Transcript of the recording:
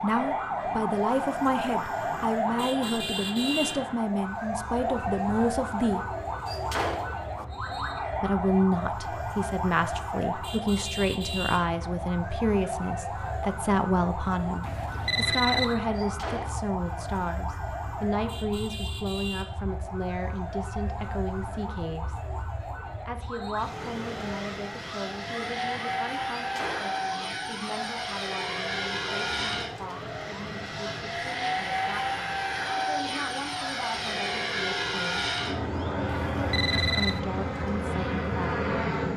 Now, by the life of my head, I will marry her to the meanest of my men in spite of the nose of thee. But I will not, he said masterfully, looking straight into her eyes with an imperiousness that sat well upon him. The sky overhead was thick-sown with stars. The night breeze was blowing up from its lair in distant, echoing sea caves. As he had walked homeward the night of their betrothal, he had reviewed with unconscious attention his mental catalog of memories, graces, and thoughts that he had used to see and adapt them. But there was not one thing about her that he could change. On a dark, unsettled cloud,